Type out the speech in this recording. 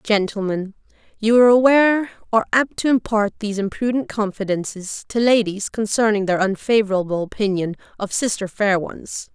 Gentlemen, you are aware or apt to impart these imprudent confidences to ladies concerning their unfavourable opinion of sister fair ones.